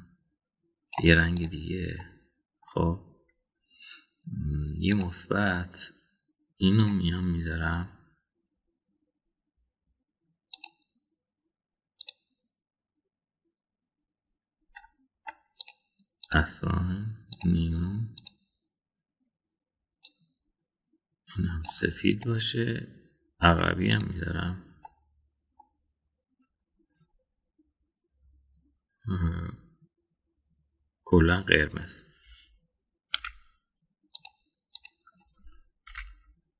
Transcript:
یه رنگ دیگه. خب یه مثبت اینو میام میذارم اصلا نیو، اینم سفید باشه، عقبی هم میذارم کلا قرمز.